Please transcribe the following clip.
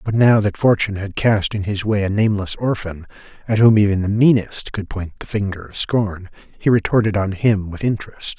But now that fortune had cast in his way a nameless orphan, at whom even the meanest could point the finger of scorn, he retorted on him with interest.